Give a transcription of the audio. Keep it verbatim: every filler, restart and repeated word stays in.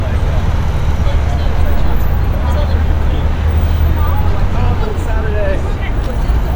(no speech)